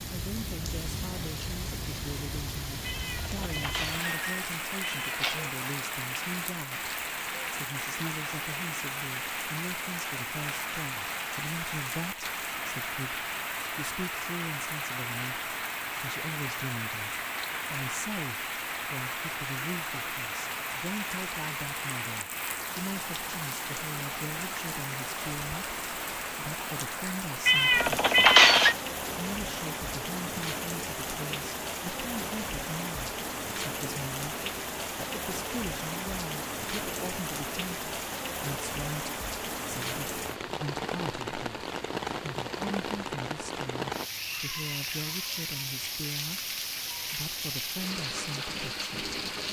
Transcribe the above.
I don't think there's hardly a chance of this really going to happen. Darling, I am under great temptation to pretend or lose things, no doubt, said Mrs. Neville apprehensively, in reference to the first point. For the matter of that, said Crib, you speak free and sensible enough, as you always do, my dear. I say, you're fit with a roof of course. Don't talk like that, my dear. You may have chanced to hear of your Richard and his funeral, but for the friend I sent to another shape of the whole thing hands of the tears, I can't help it now, said his mother. But it was foolish all around, people oughtn't to be tempted. That's right, said Dick, and heartily, and I come here from this time to hear of your Richard and his beer, but for the friend I sent to Richard.